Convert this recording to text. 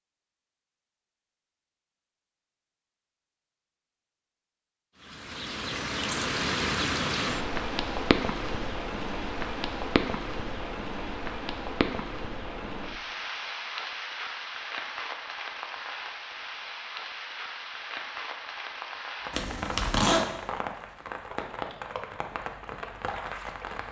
(no speech)